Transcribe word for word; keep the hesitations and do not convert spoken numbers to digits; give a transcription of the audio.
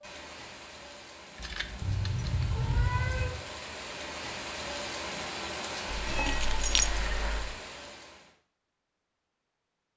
(no speech)